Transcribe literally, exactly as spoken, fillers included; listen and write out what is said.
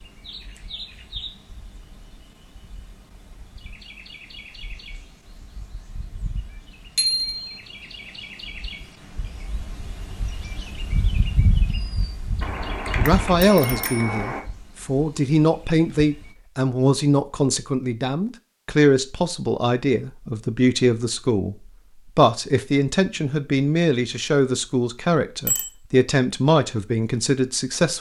Raphael has been here, for did he not paint thee, and was he not consequently damned? Clearest possible idea of the beauty of the school. But if the intention had been merely to show the school's character, the attempt might have been considered successful.